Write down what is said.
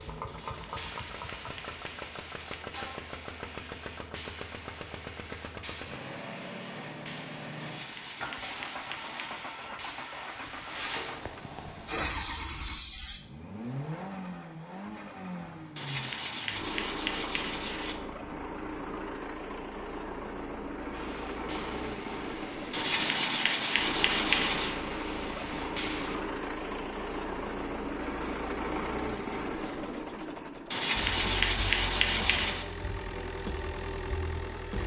(no speech)